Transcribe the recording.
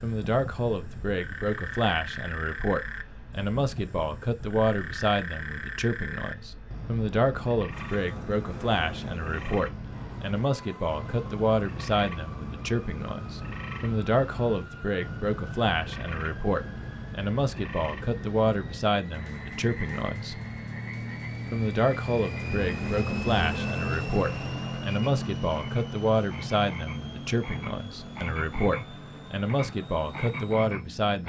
From the dark hull of the brig broke a flash and a report, and a musket ball cut the water beside them with a chirping noise. From the dark hull of the brig broke a flash and a report, and a musket ball cut the water beside them with a chirping noise. From the dark hull of the brig broke a flash and a report, and a musket ball cut the water beside them with a chirping noise. From the dark hull of the brig broke a flash and a report, and a musket ball cut the water beside them with a chirping noise, and a report, and a musket ball cut the water beside them.